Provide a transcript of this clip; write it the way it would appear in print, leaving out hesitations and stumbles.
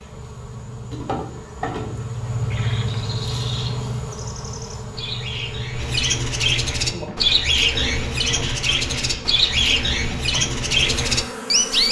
(no speech)